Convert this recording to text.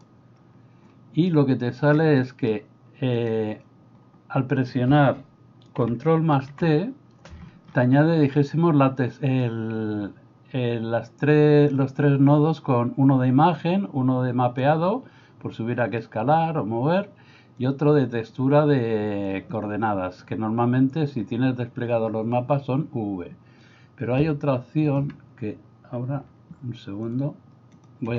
y lo que te sale es que al presionar control más T te añade, dijésemos, los tres nodos con uno de imagen, uno de mapeado por si hubiera que escalar o mover, y otro de textura de coordenadas, que normalmente si tienes desplegados los mapas son V. Pero hay otra opción que ahora, un segundo, voy